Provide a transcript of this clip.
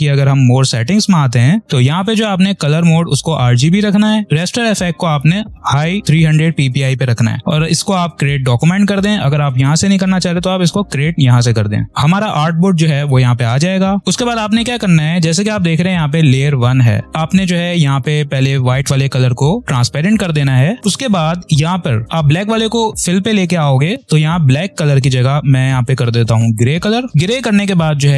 कि अगर हम मोर सेटिंग्स में आते हैं तो यहाँ पे जो आपने कलर मोड उसको RGB रखना है, रेस्टर इफेक्ट को आपने हाई 300 ppi पे रखना है और इसको आप क्रिएट डॉक्यूमेंट कर दें। अगर आप यहाँ से नहीं करना चाह रहे तो आप इसको क्रिएट यहाँ से कर दें। हमारा आर्टबोर्ड जो है वो यहाँ पे आ जाएगा। उसके बाद आपने क्या करना है, जैसे कि आप देख रहे हैं यहाँ पे लेयर 1 है, आपने जो है यहाँ पे पहले व्हाइट वाले कलर को ट्रांसपेरेंट कर देना है। उसके बाद यहाँ पर आप ब्लैक वाले को फिल पे लेके आओगे तो यहाँ ब्लैक कलर की जगह मैं यहाँ पे कर देता हूँ ग्रे कलर। ग्रे करने के बाद जो है